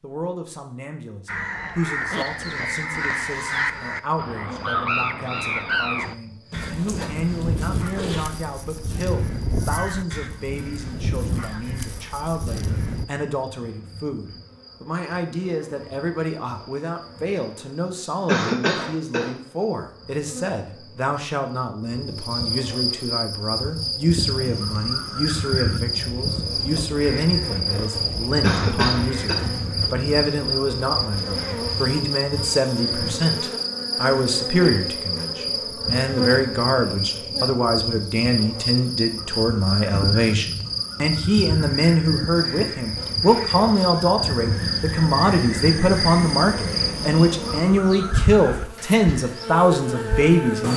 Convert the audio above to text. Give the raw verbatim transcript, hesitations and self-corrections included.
the world of somnambulism, whose exalted and sensitive citizens are outraged by the knockouts of the prize ring, and who annually not merely knock out but kill thousands of babies and children by means of child labor and adulterated food. But my idea is that everybody ought without fail to know solidly what he is living for. It is said, "Thou shalt not lend upon usury to thy brother, usury of money, usury of victuals, usury of anything that is lent upon usury." But he evidently was not my brother, for he demanded seventy percent. I was superior to convention, and the very garb which otherwise would have damned me tended toward my elevation. And he and the men who herd with him will calmly adulterate the commodities they put upon the market, and which annually kill tens of thousands of babies